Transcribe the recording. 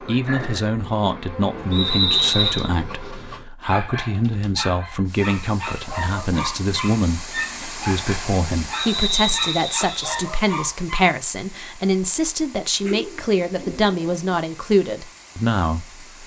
Even if his own heart did not move him so to act, how could he hinder himself from giving comfort and happiness to this woman who was before him? He protested at such a stupendous comparison, and insisted that she make clear that the dummy was not included. Now,